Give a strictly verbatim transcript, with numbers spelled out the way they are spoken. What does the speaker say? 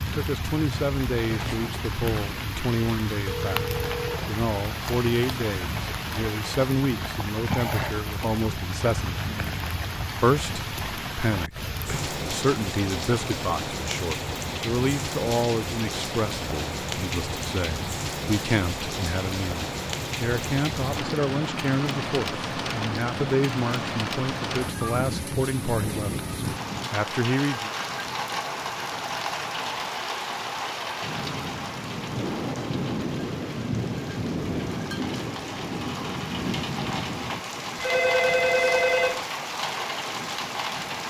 It took us twenty-seven days to reach the pole and twenty-one days back. In all, forty-eight days, nearly seven weeks in low temperature with almost incessant rain. First, panic. Certainty that biscuit box was short. The relief to all is inexpressible, needless to say. We camped and had a meal. They are camped opposite our lunch cairn of the fort, only half a day's march from the point at which the last sporting party left us. After he reached